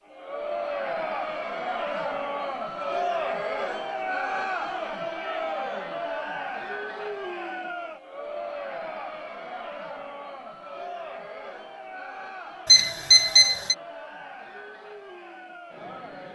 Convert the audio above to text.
(no speech)